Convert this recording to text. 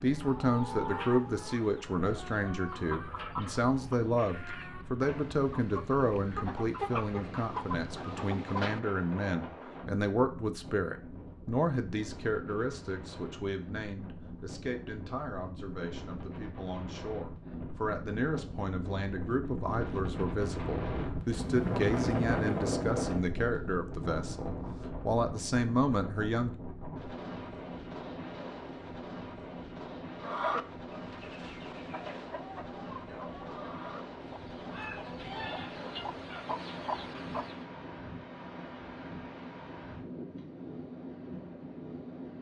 These were tones that the crew of the Sea Witch were no stranger to, and sounds they loved, for they betokened a thorough and complete feeling of confidence between commander and men, and they worked with spirit. Nor had these characteristics, which we have named, escaped entire observation of the people on shore, for at the nearest point of land a group of idlers were visible, who stood gazing at and discussing the character of the vessel, while at the same moment her young